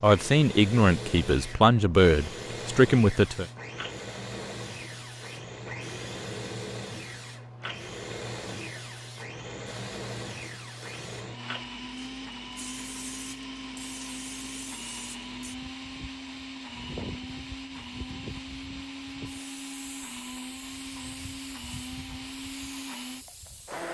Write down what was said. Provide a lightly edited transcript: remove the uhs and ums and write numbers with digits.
I've seen ignorant keepers plunge a bird, stricken with the term.